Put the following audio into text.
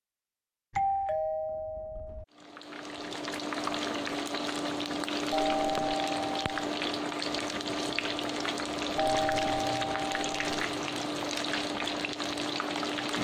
(no speech)